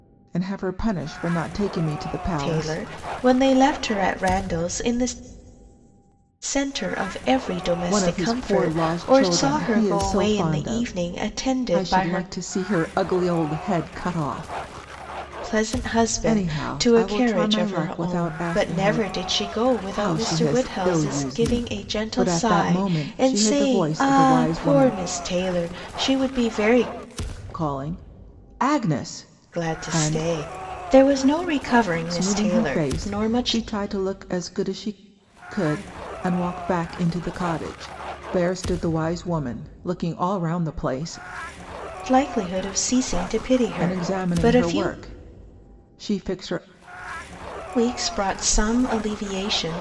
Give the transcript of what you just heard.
and have her punished for not taking me to the palace. Taylor, when they left her at Randall's in the center of every domestic comfort, or saw her go away in the evening attended by her, I should like to see her ugly old head cut off. Pleasant husband to a carriage of her own, but never did she go without Mr. Woodhouse's giving a gentle sigh and saying, "Ah, poor Miss Taylor, she would be very calling Agnes glad to stay." There was no recovering Miss Taylor, nor much. She tried to look as good as she could and walked back into the cottage. There stood the wise woman, looking all round the place, likelihood of ceasing to pity her, and examining her work. She fixed her weeks brought some alleviation